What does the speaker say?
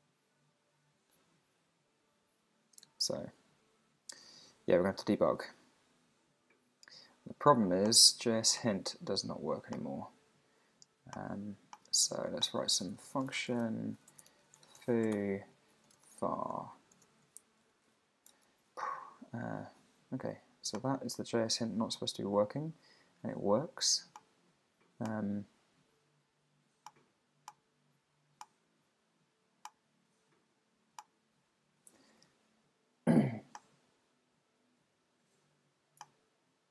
So yeah, we're going to have to debug. The problem is JS-hint does not work anymore. So let's write some function foo var. Okay, so that is the JS-hint not supposed to be working, and it works.